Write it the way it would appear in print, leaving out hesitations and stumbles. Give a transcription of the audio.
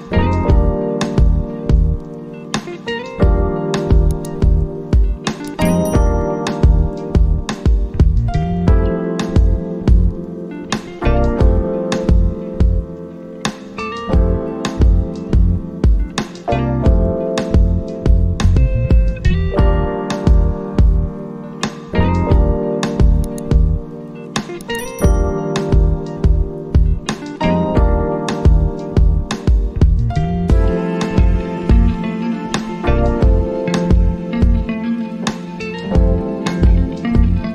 (no speech)